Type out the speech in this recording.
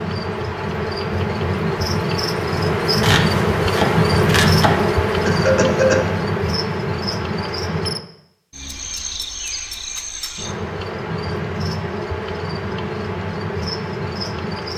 (no speech)